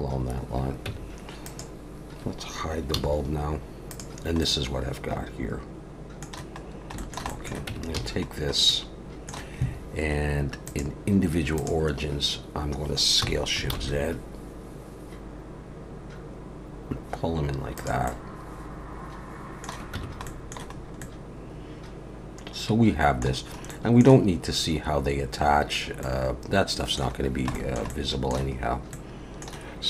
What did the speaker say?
on that line. Let's hide the bulb now. And this is what I've got here. Okay, I'm going to take this, and in individual origins, I'm going to scale Shift Z. Pull them in like that. So we have this. And we don't need to see how they attach. That stuff's not going to be visible anyhow.